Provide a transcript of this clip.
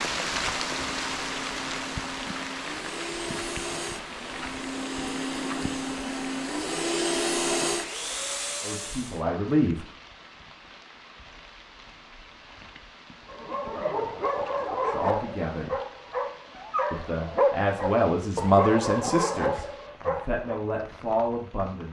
Those people I relieved. All together, with as well as his mothers and sisters, Fetnah let fall abundantly.